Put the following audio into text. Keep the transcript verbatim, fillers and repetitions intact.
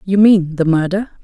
You mean the murder?